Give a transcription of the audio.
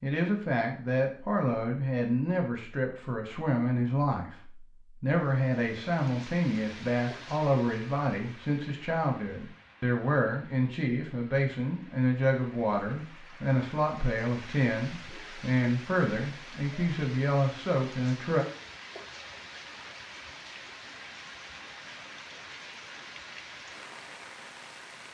It is a fact that Parload had never stripped for a swim in his life, never had a simultaneous bath all over his body since his childhood. There were, in chief, a basin and a jug of water, and a slop pail of tin, and further, a piece of yellow soap in a truck.